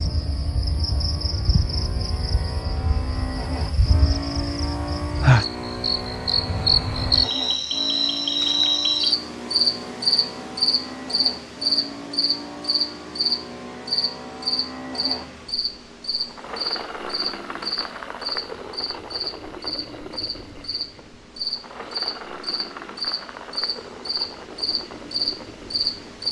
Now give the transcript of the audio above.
(no speech)